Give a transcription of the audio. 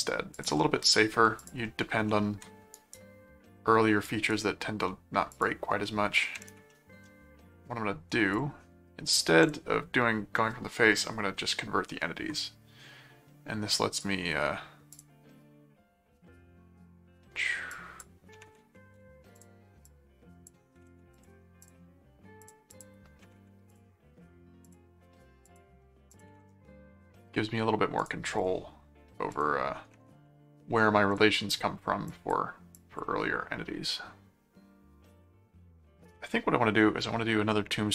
instead. It's a little bit safer. You depend on earlier features that tend to not break quite as much. What I'm going to do, instead of going from the face, I'm going to just convert the entities. And this lets me gives me a little bit more control over where my relations come from for earlier entities. I think what I want to do is I want to do another tombstone